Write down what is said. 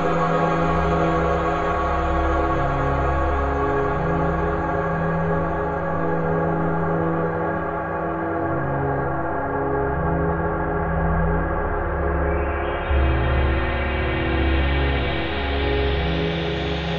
(no speech)